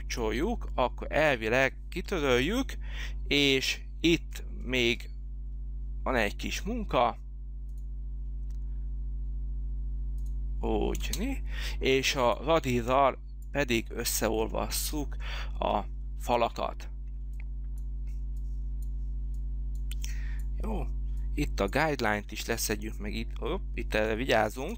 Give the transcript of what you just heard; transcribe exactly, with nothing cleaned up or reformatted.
bekapcsoljuk, akkor elvileg kitöröljük, és itt még van egy kis munka. Úgy, és a radírral pedig összeolvasszuk a falakat. Jó, itt a guideline-t is leszedjük meg, itt, hopp, itt erre vigyázunk.